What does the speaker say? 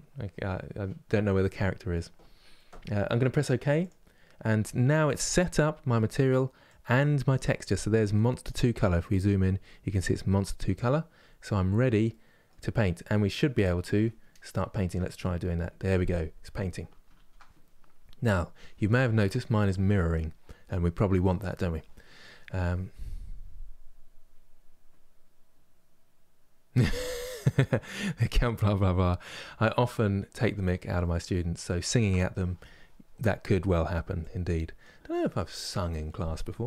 I don't know where the character is. I'm going to press OK, and now it's set up my material and my texture. So there's Monster 2 Color. If we zoom in, you can see it's Monster 2 Color. So I'm ready to paint, and we should be able to start painting. Let's try doing that. There we go, it's painting. Now, you may have noticed mine is mirroring, and we probably want that, don't we? Account blah blah blah. I often take the mick out of my students, so singing at them, that could well happen indeed. I don't know if I've sung in class before.